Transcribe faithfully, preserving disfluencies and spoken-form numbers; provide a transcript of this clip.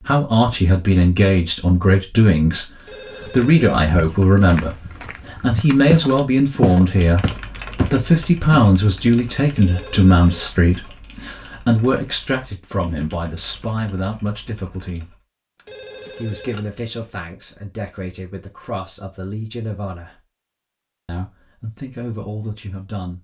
how Archie had been engaged on great doings, the reader, I hope, will remember, and he may as well be informed here that the fifty pounds was duly taken to Mount Street, and were extracted from him by the spy without much difficulty. He was given official thanks and decorated with the Cross of the Legion of Honour. Now, and think over all that you have done.